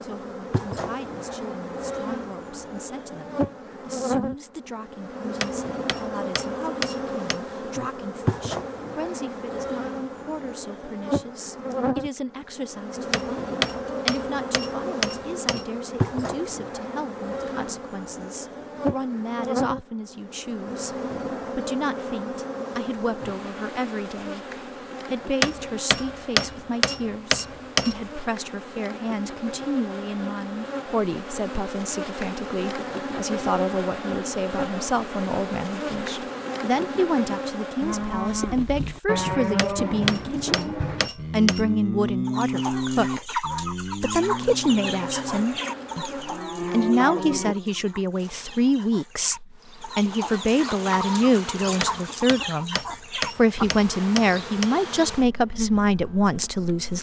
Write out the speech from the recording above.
So he tied his children with strong ropes and said to them, as soon as the Draken comes in sight, call out as loud as you can, Drakenflesh. Frenzy fit is not 1/4 so pernicious. It is an exercise to the body, and if not too violent, is, I dare say, conducive to health and its consequences. Run mad as often as you choose, but do not faint. I had wept over her every day, had bathed her sweet face with my tears, and had pressed her fair hand continually in mine. "Horty," said Puffin sycophantically, as he thought over what he would say about himself when the old man had finished. Then he went up to the king's palace and begged first for leave to be in the kitchen, and bring in wood and water for cook. But then the kitchen maid asked him, and now he said he should be away 3 weeks, and he forbade the lad anew to go into the 3rd room, for if he went in there, he might just make up his mind at once to lose his